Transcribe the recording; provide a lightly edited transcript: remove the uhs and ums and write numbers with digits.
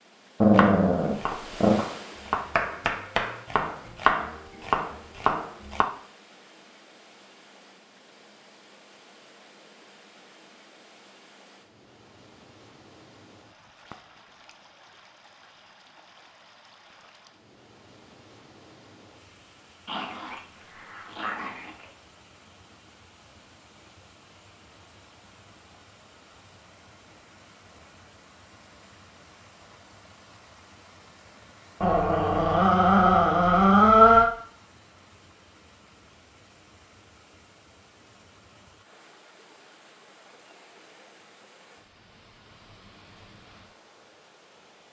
(no speech)